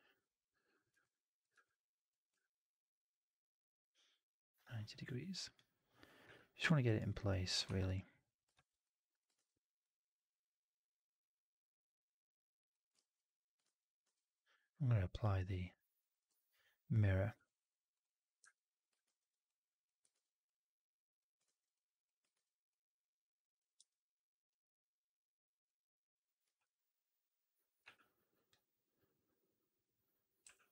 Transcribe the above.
90 degrees. Just want to get it in place, really. I'm going to apply the mirror.